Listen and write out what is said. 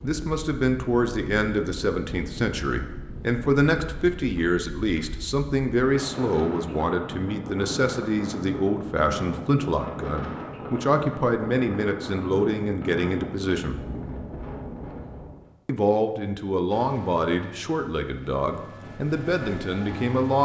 This must have been towards the end of the 17th century, and for the next 50 years at least, something very slow was wanted to meet the necessities of the old-fashioned flintlock gun, which occupied many minutes in loading and getting into position. Evolved into a long-bodied, short-legged dog, and the Bedlington became a